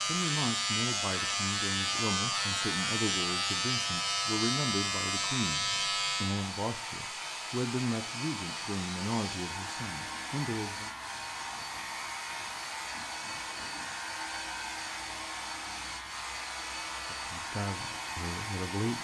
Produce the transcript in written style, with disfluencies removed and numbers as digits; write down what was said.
Some remarks made by the king during his illness and certain other words of Vincent's were remembered by the queen, Anne of Austria, who had been left regent during the minority of her son, and era of late